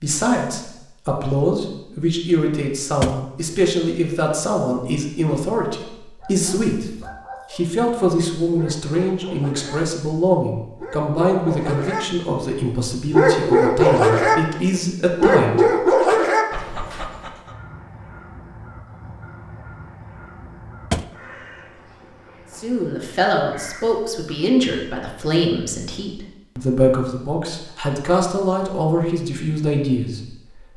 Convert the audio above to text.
Besides, applause, which irritates someone, especially if that someone is in authority, is sweet. He felt for this woman a strange, inexpressible longing, combined with a conviction of the impossibility of attaining it is attained. Soon the fellow in spokes would be injured by the flames and heat. The back of the box had cast a light over his diffused ideas.